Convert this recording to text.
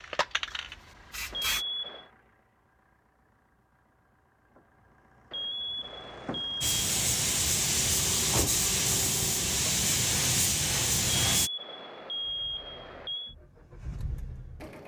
(no speech)